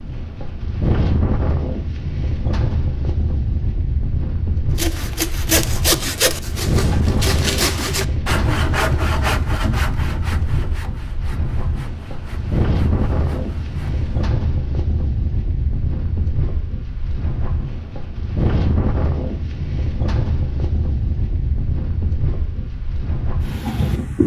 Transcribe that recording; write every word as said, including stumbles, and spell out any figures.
(no speech)